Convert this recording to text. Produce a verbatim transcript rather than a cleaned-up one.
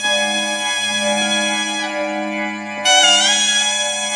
(no speech)